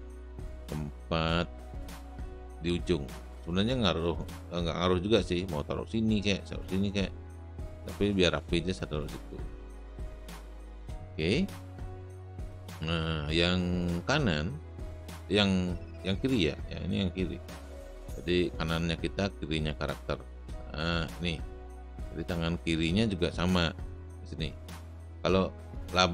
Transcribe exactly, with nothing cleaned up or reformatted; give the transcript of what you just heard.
tempat di ujung. Sebenarnya ngaruh nggak ngaruh juga sih, mau taruh sini kayak taruh sini kayak, tapi biar rapi aja saya taruh situ. Oke. Nah yang kanan, yang yang kiri ya, ya ini yang kiri. Jadi kanannya kita, kirinya karakter. Nah ini, jadi tangan kirinya juga sama di sini. Kalau